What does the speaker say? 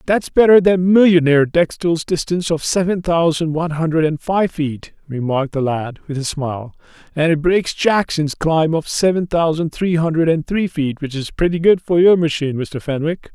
That's better than millionaire Dextel's distance of 7,105 feet, remarked the lad with a smile. And it breaks Jackson's climb of 7,303 feet, which is pretty good for your machine, Mr. Fenwick.